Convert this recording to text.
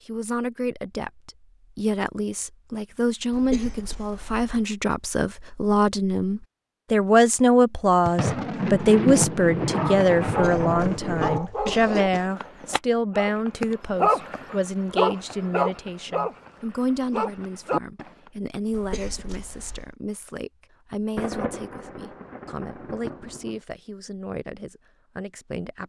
He was not a great adept, yet at least, like those gentlemen who can swallow 500 drops of laudanum. There was no applause, but they whispered together for a long time. Javert, still bound to the post, was engaged in meditation. I'm going down to Redmond's farm, and any letters for my sister, Miss Lake, I may as well take with me. Comment. Blake perceived that he was annoyed at his unexplained absence.